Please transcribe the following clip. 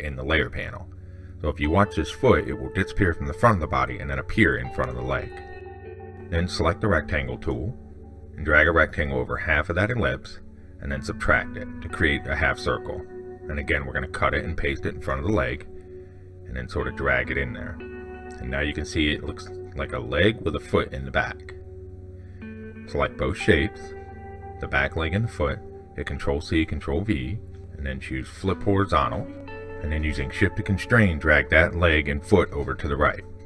in the layer panel. So if you watch this foot, it will disappear from the front of the body and then appear in front of the leg. Then select the rectangle tool and drag a rectangle over half of that ellipse and then subtract it to create a half circle. And again, we're going to cut it and paste it in front of the leg and then sort of drag it in there. And now you can see it looks like a leg with a foot in the back. Select both shapes, the back leg and the foot, hit Ctrl-C, Ctrl-V, and then choose Flip Horizontal, and then using Shift to Constrain, drag that leg and foot over to the right.